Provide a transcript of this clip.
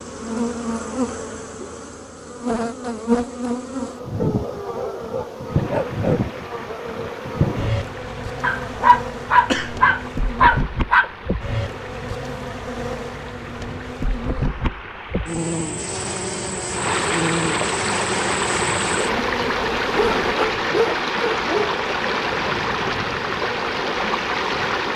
(no speech)